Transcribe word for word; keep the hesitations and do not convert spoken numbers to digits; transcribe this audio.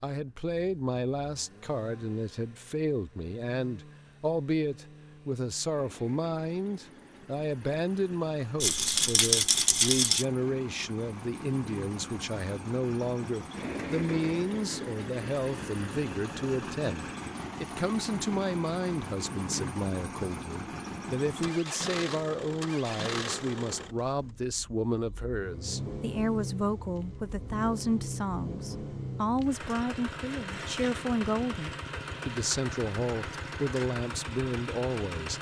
I had played my last card and it had failed me, and, albeit with a sorrowful mind, I abandoned my hopes for the regeneration of the Indians which I had no longer the means or the health and vigor to attempt. It comes into my mind, husband, said Maya coldly, that if we would save our own lives, we must rob this woman of hers. The air was vocal with a thousand songs. All was bright and clear, cheerful and golden. To the central hall where the lamps burned always,